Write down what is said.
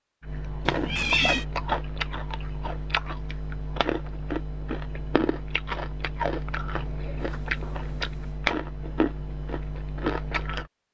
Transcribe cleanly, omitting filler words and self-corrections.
(no speech)